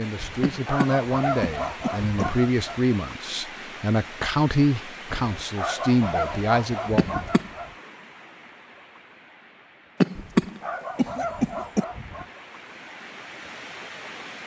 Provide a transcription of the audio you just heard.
in the streets upon that one day and in the previous 3 months, and a county council steamboat, the Isaac Walton.